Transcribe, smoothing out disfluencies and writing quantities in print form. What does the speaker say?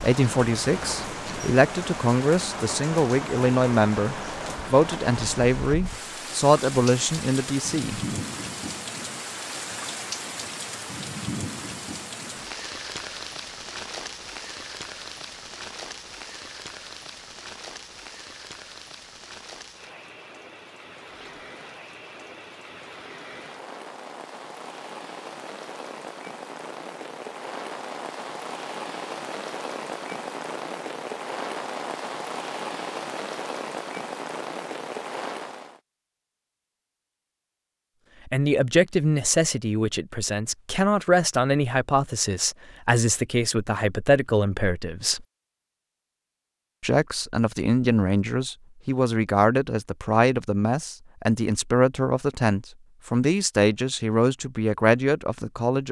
1846, elected to Congress, the single Whig Illinois member voted anti-slavery, sought abolition in the D.C. And the objective necessity which it presents cannot rest on any hypothesis, as is the case with the hypothetical imperatives. Jacks and of the Indian Rangers, he was regarded as the pride of the mess and the inspirator of the tent. From these stages he rose to be a graduate of the College